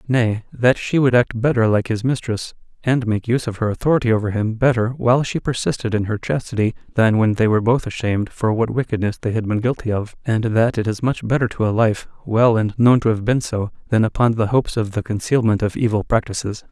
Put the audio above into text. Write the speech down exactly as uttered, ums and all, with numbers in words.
Nay, that she would act better like his mistress, and make use of her authority over him better while she persisted in her chastity than when they were both ashamed for what wickedness they had been guilty of, and that it is much better to a life, well and known to have been so, than upon the hopes of the concealment of evil practices.